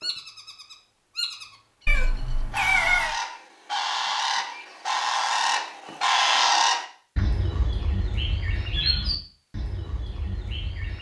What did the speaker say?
(no speech)